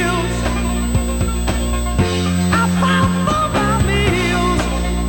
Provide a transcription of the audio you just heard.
(no speech)